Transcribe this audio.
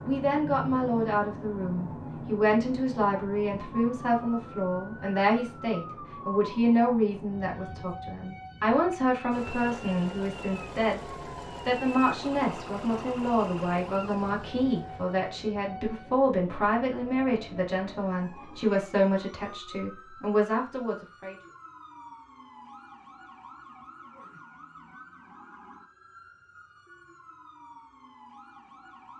We then got my lord out of the room. He went into his library and threw himself on the floor, and there he stayed, and would hear no reason that was talked to him. I once heard from a person who is since dead that the Marchioness was not in law the wife of the Marquis, for that she had before been privately married to the gentleman she was so much attached to, and was afterwards afraid to.